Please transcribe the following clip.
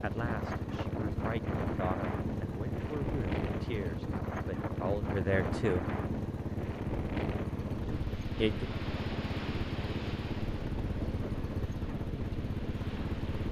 At last she grew frightened of the dog and went to her room in tears, but he followed her there too.